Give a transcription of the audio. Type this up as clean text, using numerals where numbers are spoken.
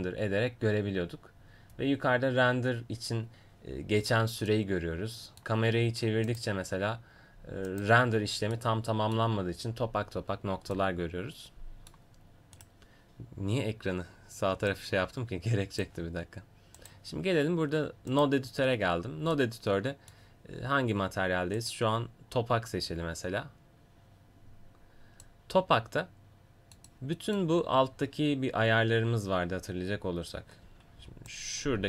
ederek görebiliyorduk. Ve yukarıda render için geçen süreyi görüyoruz. Kamerayı çevirdikçe mesela render işlemi tam tamamlanmadığı için topak topak noktalar görüyoruz. Niye ekranı sağ tarafı şey yaptım ki? Gerekecekti, bir dakika. Şimdi gelelim, burada Node Editor'e geldim. Node Editor'da hangi materyaldeyiz? Şu an topak seçili mesela. Topakta bütün bu alttaki bir ayarlarımız vardı, hatırlayacak olursak. Şimdi şuradaki